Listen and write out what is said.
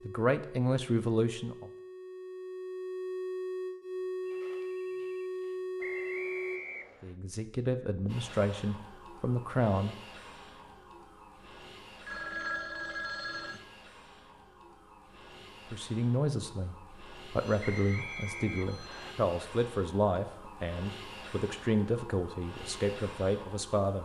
The Great English Revolution of the executive administration from the Crown proceeding noiselessly, but rapidly and steadily. Charles fled for his life and, with extreme difficulty, escaped the fate of his father.